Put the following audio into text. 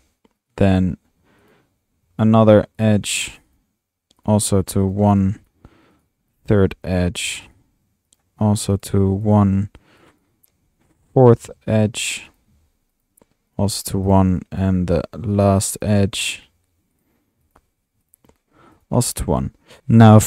then another edge also to 1/3 edge, also to 1/4 edge, also to 1, and the last edge also to 1. Now